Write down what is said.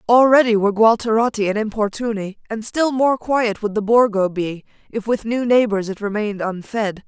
Already were Gualterotti and Importuni, and still more quiet would the Borgo be, if with new neighbours it remained unfed.